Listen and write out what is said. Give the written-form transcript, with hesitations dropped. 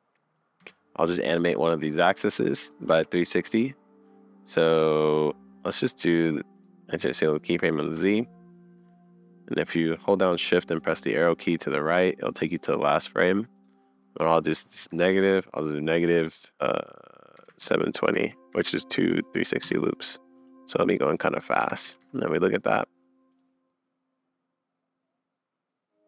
I'll just animate one of these axes by 360. So let's just do single keyframe on the Z. And if you hold down Shift and press the arrow key to the right, it'll take you to the last frame. And I'll do negative. I'll do negative 720, which is 2 360 loops. So I'll be going kind of fast. And then we look at that.